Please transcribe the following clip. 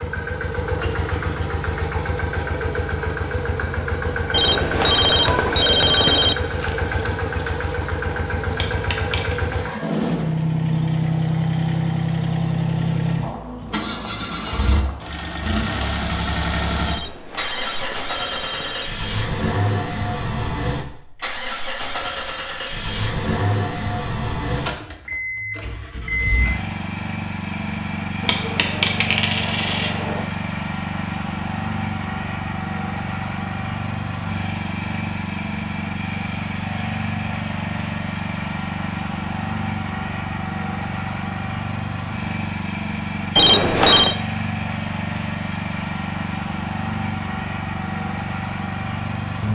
(no speech)